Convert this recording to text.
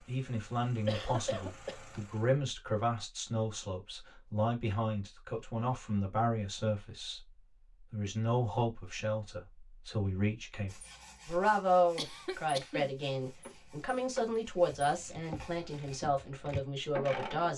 Even if landing were possible, the grimmest crevassed snow slopes lie behind to cut one off from the barrier surface. There is no hope of shelter till we reach Cape. "Bravo!" cried Fred again, and coming suddenly towards us and planting himself in front of Monsieur Robert Darzac,